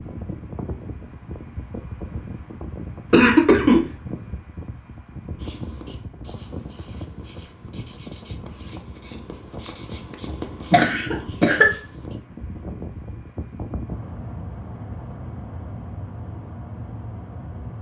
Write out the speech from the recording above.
(no speech)